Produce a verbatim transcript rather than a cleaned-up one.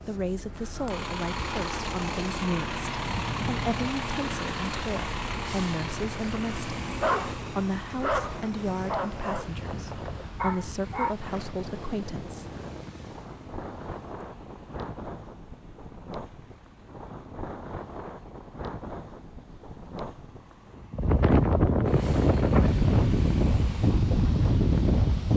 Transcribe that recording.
The rays of the soul alight first on things nearest, on every utensil and toy, on nurses and domestics, on the house and yard and passengers, on the circle of household acquaintance.